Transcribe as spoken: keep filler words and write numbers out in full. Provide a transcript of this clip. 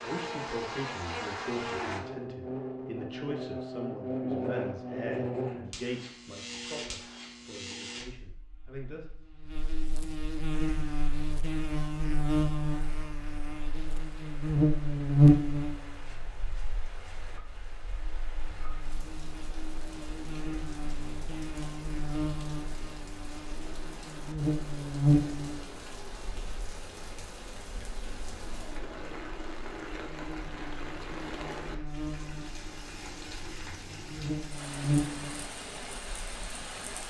Ocean politicians are thought to be attentive in the choice of someone whose man's hair and gait might be proper for an invitation. I mean, does